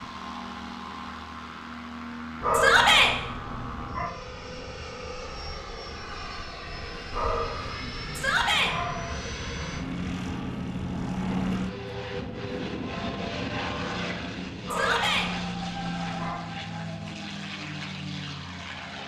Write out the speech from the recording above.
Stop it! Stop it! Stop it!